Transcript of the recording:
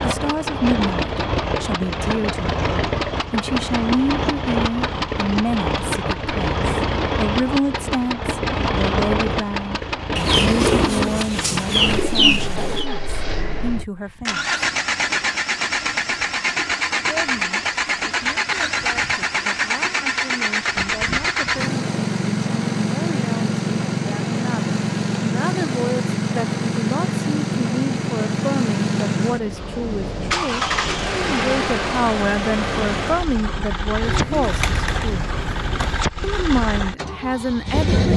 The stars of midnight shall be dear to her, and she shall lean her ear in many a secret place. The rivulets dance, the wayward bound, and music worn of many sound shall pass into her face. That we do not seem to need for affirming that what is true is true, any greater power than for affirming that what is false is true. The human mind has an adequate